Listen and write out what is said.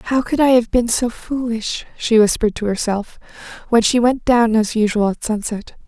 "How could I have been so foolish?" she whispered to herself, when she went down as usual at sunset.